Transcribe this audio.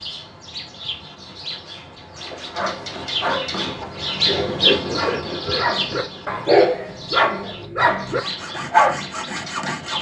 (no speech)